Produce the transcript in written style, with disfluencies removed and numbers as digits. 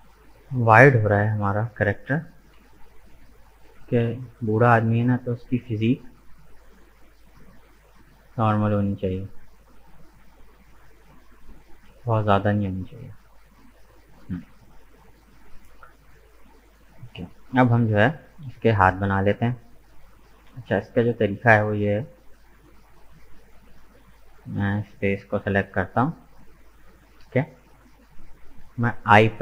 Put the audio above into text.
Wide हो रहा है हमारा कैरेक्टर कि बूढ़ा आदमी है ना, तो उसकी फिजिक नॉर्मल होनी चाहिए, बहुत ज़्यादा नहीं होनी चाहिए। अब हम जो है इसके हाथ बना लेते हैं। अच्छा, इसका जो तरीका है वो ये है, मैं स्पेस को सेलेक्ट करता हूँ, ठीक है, मैं आई